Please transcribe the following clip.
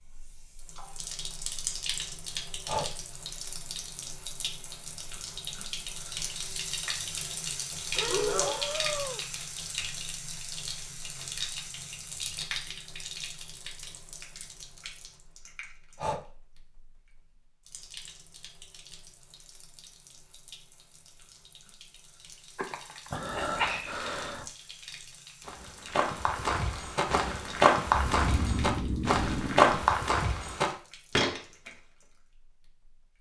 (no speech)